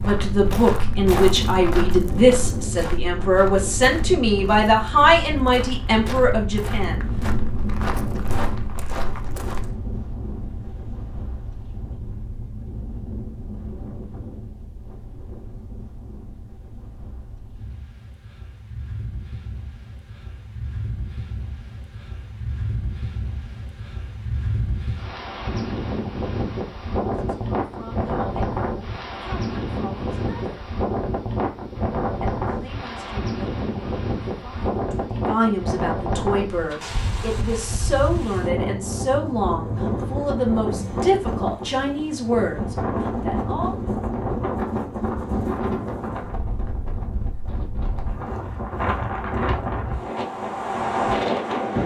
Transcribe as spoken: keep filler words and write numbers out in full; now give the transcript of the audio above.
But the book in which I read this, said the Emperor, was sent to me by the high and mighty Emperor of Japan. Volumes about the toy bird. It was so learned and so long, full of the most difficult Chinese words, that all